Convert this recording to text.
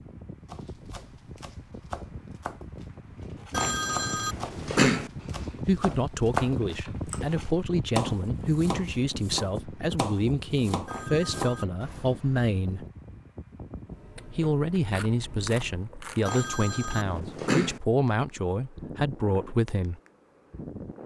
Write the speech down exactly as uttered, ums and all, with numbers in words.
who could not talk English, and a portly gentleman who introduced himself as William King, first Governor of Maine. He already had in his possession the other twenty pounds, which poor Mountjoy had brought with him.